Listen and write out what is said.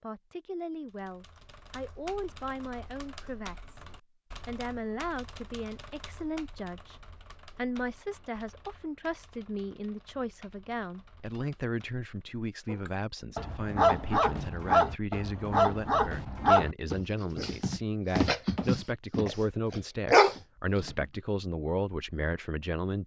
particularly well. I always buy my own cravats and am allowed to be an excellent judge, and my sister has often trusted me in the choice of a gown. At length I returned from 2 weeks' leave of absence to find that my patrons had arrived 3 days ago in Roulettenberg. Anne is ungentlemanly, seeing that no spectacle is worth an open stare. Are no spectacles in the world which merit from a gentleman